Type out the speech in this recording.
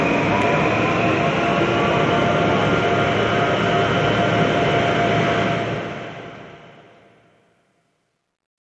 (no speech)